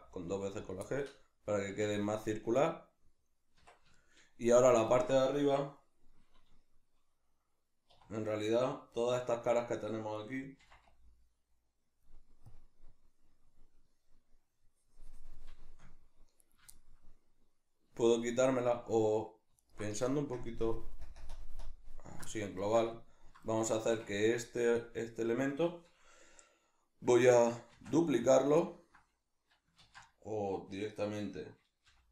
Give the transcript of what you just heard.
con 2 veces con la G para que quede más circular. Y ahora la parte de arriba, en realidad todas estas caras que tenemos aquí puedo quitármela, o pensando un poquito así en global, vamos a hacer que este elemento voy a duplicarlo, o directamente